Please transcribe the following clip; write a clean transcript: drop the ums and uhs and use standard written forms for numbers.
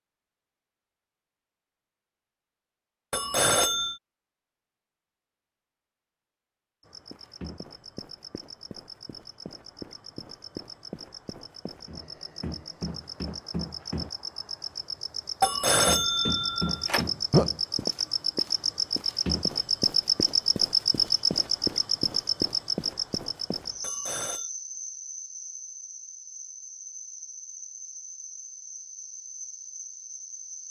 (no speech)